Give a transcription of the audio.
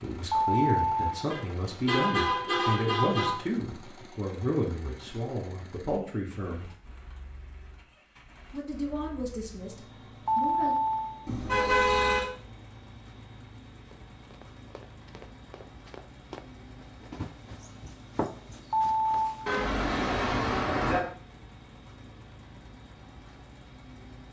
It was clear that something must be done, and at once, too, or ruin would swallow up the poultry firm. When the Diwan was dismissed, Noor Ali